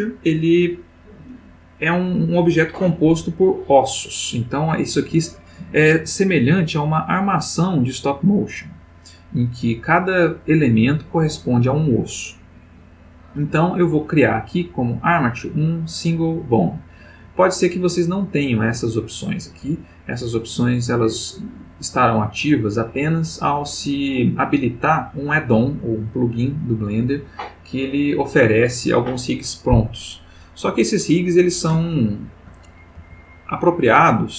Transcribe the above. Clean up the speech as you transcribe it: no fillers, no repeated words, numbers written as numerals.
ele é um objeto composto por ossos. Então isso aqui é semelhante a uma armação de stop motion, em que cada elemento corresponde a um osso. Então eu vou criar aqui como armature um single bone. Pode ser que vocês não tenham essas opções aqui. Essas opções elas estarão ativas apenas ao se habilitar um add-on ou um plugin do Blender que ele oferece alguns rigs prontos. Só que esses rigs eles são apropriados